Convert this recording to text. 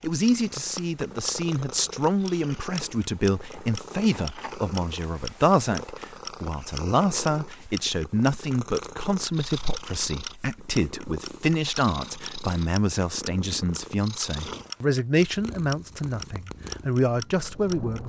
It was easy to see that the scene had strongly impressed Rouletabille in favour of Monsieur Robert Darzac, while to Larsan it showed nothing but consummate hypocrisy, acted with finished art by Mademoiselle Stangerson's fiancé. Resignation amounts to nothing, and we are just where we were